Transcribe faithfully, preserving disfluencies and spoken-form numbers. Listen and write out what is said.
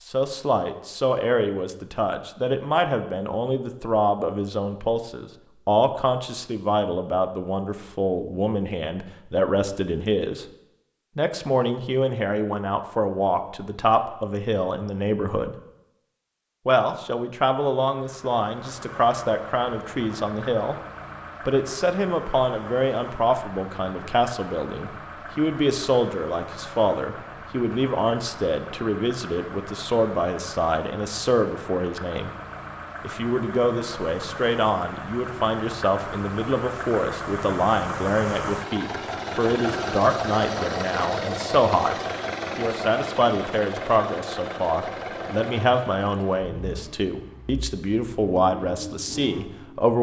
So slight, so airy was the touch, that it might have been only the throb of his own pulses, all consciously vital about the wonderful woman hand that rested in his. Next morning Hugh and Harry went out for a walk to the top of a hill in the neighbourhood. 'Well, shall we travel along this line, just across that crown of trees on the hill?' But it set him upon a very unprofitable kind of castle building. He would be a soldier, like his father. He would leave Arnstead, to revisit it with a sword by his side, and a Sir before his name. If you were to go this way, straight on, you would find yourself in the middle of a forest, with a lion glaring at your feet, for it is dark night there now, and so hot. You are satisfied with Harry's progress so far. Let me have my own way in this too. Reach the beautiful, wide, restless sea, over